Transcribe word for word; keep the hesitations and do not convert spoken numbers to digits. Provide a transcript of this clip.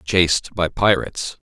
chased by pirates.